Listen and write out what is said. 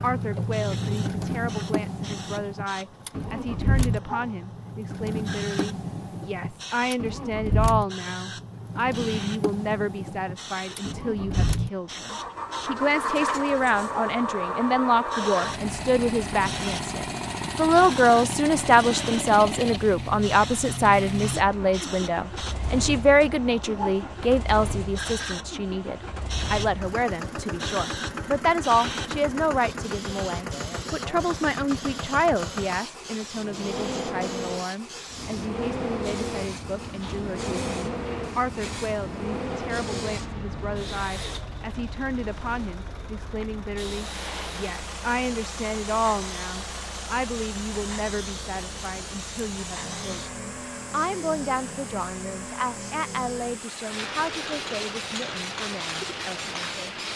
Arthur quailed beneath the terrible glance in his brother's eye as he turned it upon him, exclaiming bitterly, "Yes, I understand it all now. I believe you will never be satisfied until you have killed her." He glanced hastily around on entering and then locked the door and stood with his back against it. The little girls soon established themselves in a group on the opposite side of Miss Adelaide's window, and she very good-naturedly gave Elsie the assistance she needed. I let her wear them, to be sure, but that is all. She has no right to give them away. "What troubles my own sweet child?" he asked, in a tone of mingled surprise and alarm, as he hastily laid aside his book and drew her to his knee. Arthur quailed beneath the terrible glance of his brother's eye as he turned it upon him, exclaiming bitterly, "Yes, I understand it all now. I believe you will never be satisfied until you have killed her." "I am going down to the drawing room to ask Aunt Adelaide to show me how to crochet this mitten for Mary," Elsie answered.